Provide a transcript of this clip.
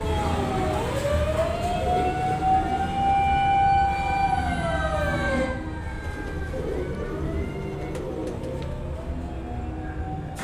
(no speech)